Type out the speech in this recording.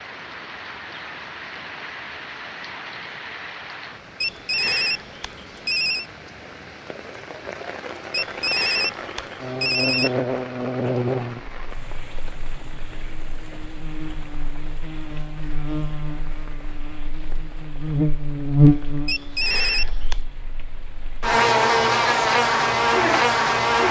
(no speech)